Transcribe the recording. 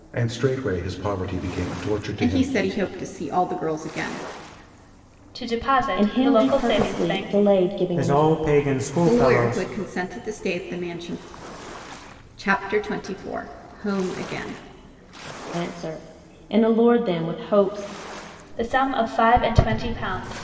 And straightway his poverty became a torture to him. And he said he hoped to see all the girls again. To deposit and the local savings bank. Delayed giving his old pagan schoolfellows. The lawyer who had consented to stay at the mansion. Chapter 24. Home again. Answer. And allured them with hopes. The sum of 25 pounds.